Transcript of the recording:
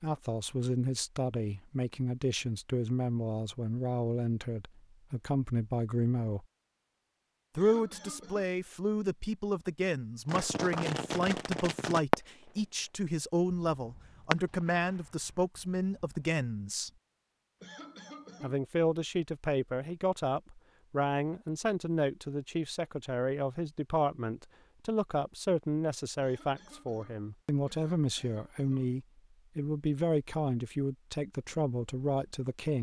Athos was in his study, making additions to his memoirs when Raoul entered, accompanied by Grimaud. Through its display flew the people of the Gens, mustering in flight above flight, each to his own level, under command of the spokesman of the Gens. Having filled a sheet of paper, he got up, rang, and sent a note to the chief secretary of his department to look up certain necessary facts for him. Whatever, monsieur, only it would be very kind if you would take the trouble to write to the king.